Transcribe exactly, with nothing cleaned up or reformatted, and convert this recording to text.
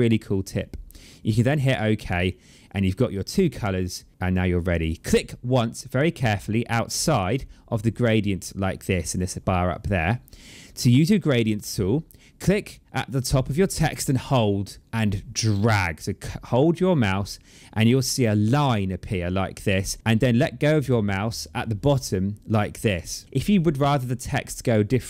Really cool tip. You can then hit OK, and you've got your two colors, and now you're ready. Click once very carefully outside of the gradient like this, in this bar up there. To use your gradient tool, click at the top of your text and hold and drag. So hold your mouse and you'll see a line appear like this, and then let go of your mouse at the bottom like this. If you would rather the text go different